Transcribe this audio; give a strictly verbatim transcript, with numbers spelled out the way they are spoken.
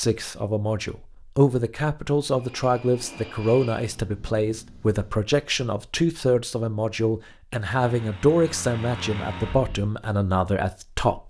sixth of a module. Over the capitals of the triglyphs, the corona is to be placed with a projection of two-thirds of a module and having a Doric cymagium at the bottom and another at the top.